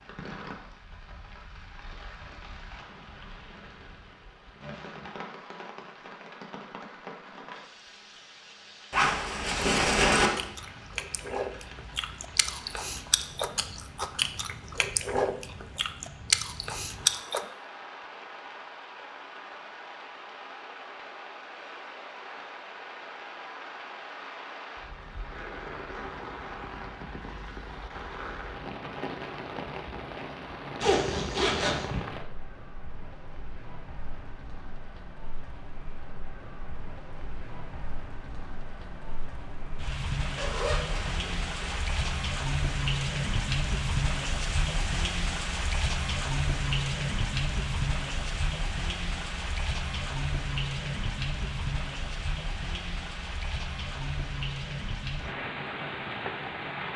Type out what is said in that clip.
(no speech)